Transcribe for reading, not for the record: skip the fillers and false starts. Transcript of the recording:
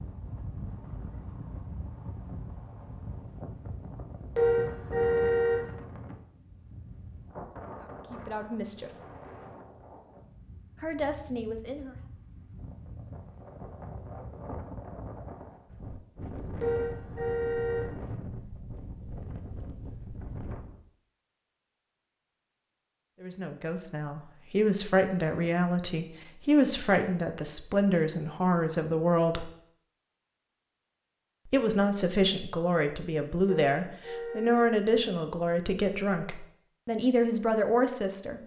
Keep it out of mischief. Her destiny was in her. There was no ghost now. He was frightened at reality. He was frightened at the splendors and horrors of the world. It was not sufficient glory to be a Blue there, nor an additional glory to get drunk. Then either his brother or sister